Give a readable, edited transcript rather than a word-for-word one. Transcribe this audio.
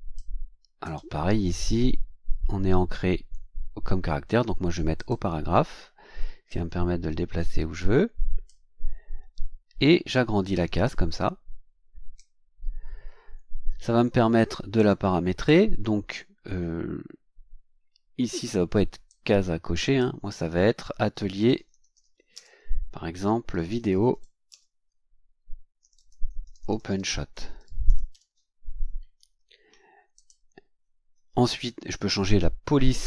Alors pareil ici, on est ancré comme caractère, donc moi je vais mettre au paragraphe, ce qui va me permettre de le déplacer où je veux. Et j'agrandis la case comme ça. Ça va me permettre de la paramétrer, donc ici ça va pas être case à cocher, hein. Moi ça va être atelier, par exemple vidéo OpenShot. Ensuite je peux changer la police